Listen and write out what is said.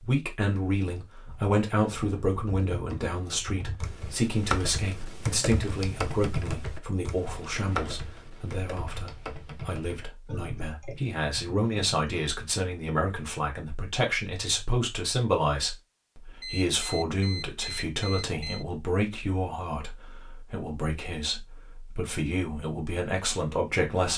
Weak and reeling, I went out through the broken window and down the street, seeking to escape, instinctively and gropingly, from the awful shambles, and thereafter I lived nightmare. He has erroneous ideas concerning the American flag and the protection it is supposed to symbolize. He is foredoomed to futility. It will break your heart. It will break his. But for you, it will be an excellent object lesson.